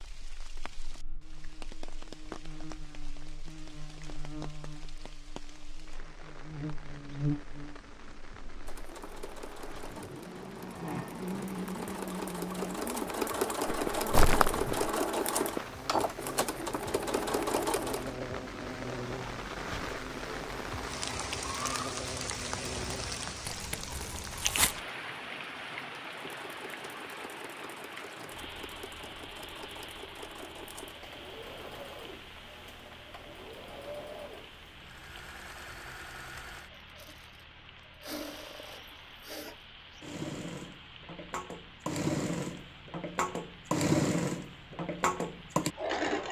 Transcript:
(no speech)